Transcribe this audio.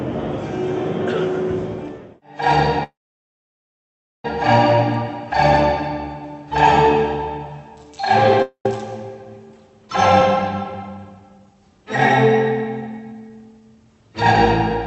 (no speech)